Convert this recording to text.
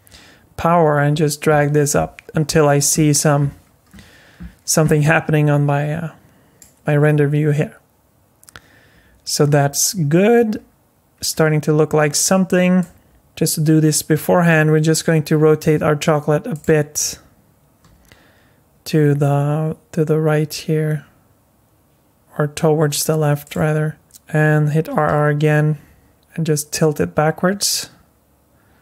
power and just drag this up until I see something happening on my my render view here. So that's good. Starting to look like something. Just to do this beforehand, we're just going to rotate our chocolate a bit to the right here, or towards the left rather, and hit RR again and just tilt it backwards.